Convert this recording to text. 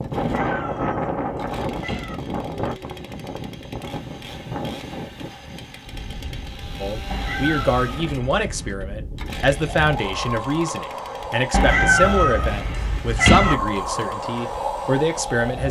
We regard even one experiment as the foundation of reasoning, and expect a similar event with some degree of certainty where the experiment has